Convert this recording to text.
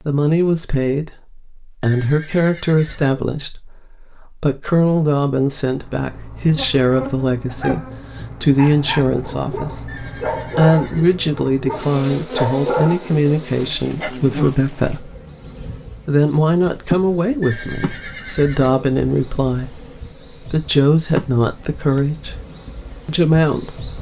The money was paid, and her character established, but Colonel Dobbin sent back his share of the legacy to the insurance office and rigidly declined to hold any communication with Rebecca. "Then why not come away with me?" said Dobbin in reply. But Joes had not the courage. Jamaunt